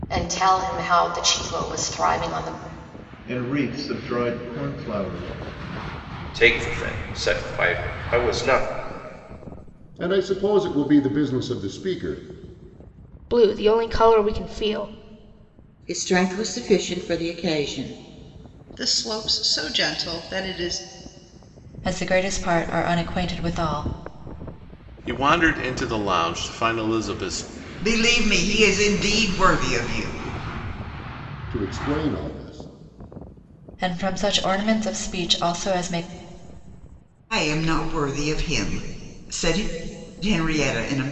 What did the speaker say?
and tell him how the Chivo was thriving on the... and wreaths of dried cornflowers. Take the thing, said Fight. I was not. And I suppose it will be the business of the speaker. Blue, the only color we can feel. His strength was sufficient for the occasion. The slopes so gentle that it is... as the greatest part are unacquainted withal. He wandered into the lounge to find Elizabeth. Believe me, he is indeed worthy of you. To explain all this. And from such ornaments of speech also as make... I am not worthy of him, said Henrietta in a